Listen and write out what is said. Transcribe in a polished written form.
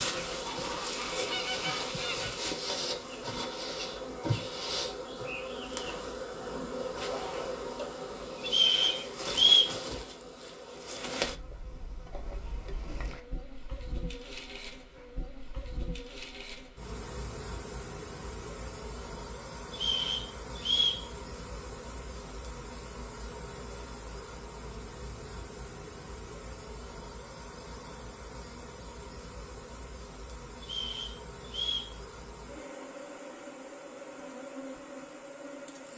(no speech)